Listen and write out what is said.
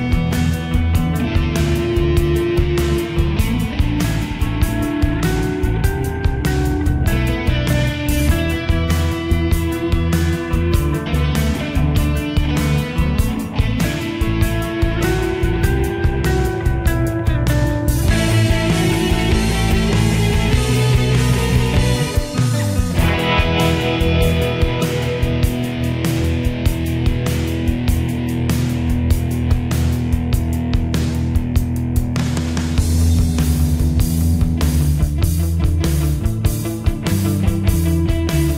(no speech)